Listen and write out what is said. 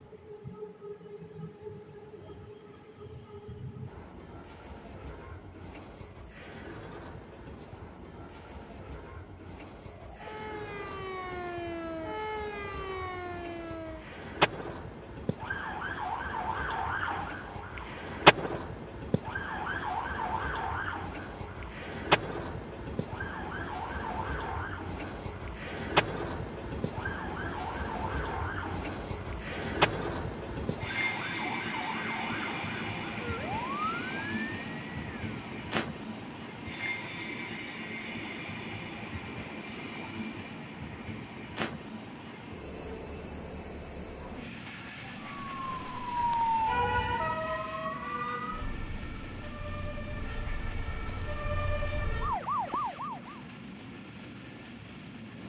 (no speech)